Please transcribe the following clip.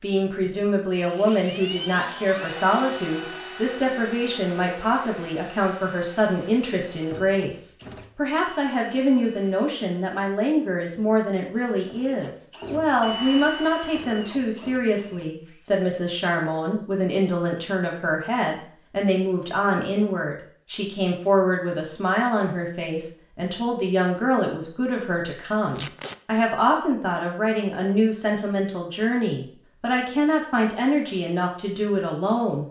Being presumably a woman who did not care for solitude, this deprivation might possibly account for her sudden interest in Grace. Perhaps I have given you the notion that my languor is more than it really is. Well, we must not take them too seriously, said Mrs. Charmon, with an indolent turn of her head, and they moved on inward. She came forward with a smile on her face, and told the young girl it was good of her to come. I have often thought of writing a new sentimental journey, but I cannot find energy enough to do it alone.